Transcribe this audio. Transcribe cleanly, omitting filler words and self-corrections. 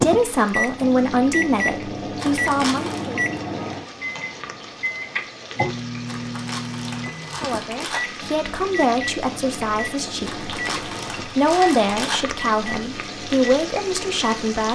did assemble, and when Undine met it, he saw among However, he had come there to exercise his chief. No one there should cow him. He wigged at Mr. Chaffanbrass